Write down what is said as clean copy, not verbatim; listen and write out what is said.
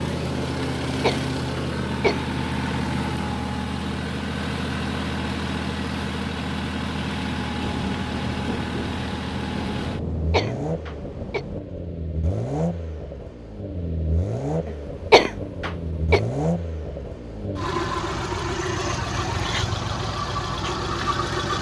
(no speech)